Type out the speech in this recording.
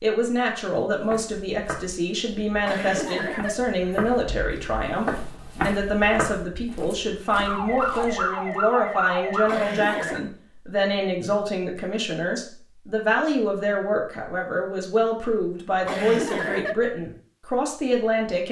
It was natural that most of the ecstasy should be manifested concerning the military triumph, and that the mass of the people should find more pleasure in glorifying General Jackson than in exalting the commissioners. The value of their work, however, was well proved by the Voice of Great Britain. Cross the Atlantic